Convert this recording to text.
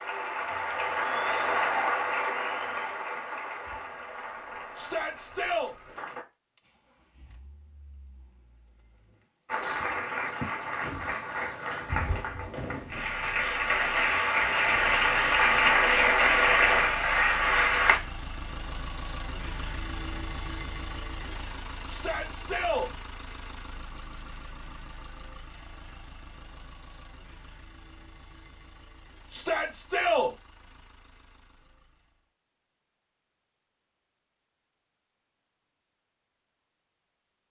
Stand still! Stand still! Stand still!